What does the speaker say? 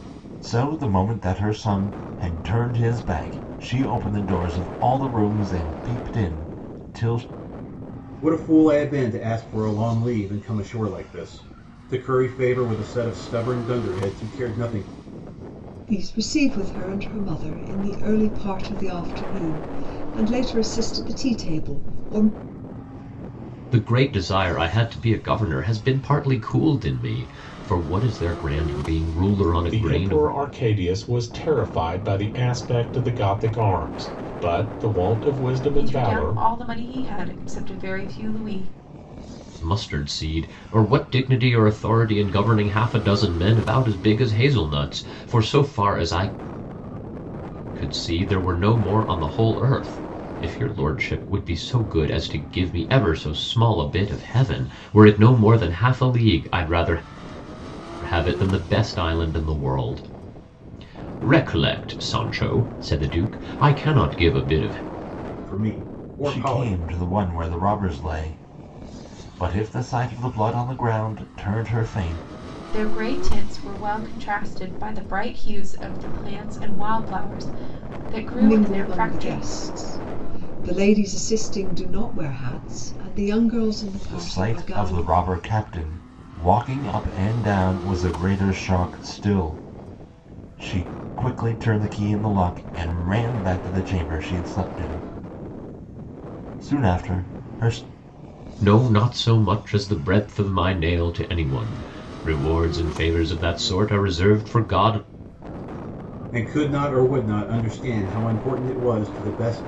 So the moment that her son had turned his back, she opened the doors of all the rooms and peeped in, till... What a fool I had been to ask for a long leave and come ashore like this, to curry favour with a set of stubborn dunderheads who cared nothing. These received with her and her mother in the early part of the afternoon, and later assisted the tea table, or... The great desire I had to be a governor has been partly cooled in me, for what is there grand in being ruler on a grain of... The Emperor Arcadius was terrified by the aspect of the Gothic arms, but the want of wisdom and valor... He drew down all the money he had, except a very few louis. Mustard seed, or what dignity or authority in governing 6 men about as big as hazelnuts, for so far as I could see, there were no more on the whole earth. If your lordship would be so good as to give me ever so small a bit of heaven, were it no more than 1/2 league, I'd rather have it than the best island in the world. Recollect, Sancho, said the Duke, I cannot give a bit of... For me. She came to the one where the robbers lay. But if the sight of the blood on the ground turned her faint... Their grey tints were well contrasted by the bright hues of the plants and wildflowers that grew in their practice. The ladies assisting do not wear hats, and the young girls in the party... The sight of the robber captain walking up and down was a greater shock still. She quickly turned the key in the lock and ran back to the chamber she had slept in. Soon after, her... No, not so much as the breadth of my nail to anyone. Rewards and favors of that sort are reserved for God. And could not or would not understand how important it was to the best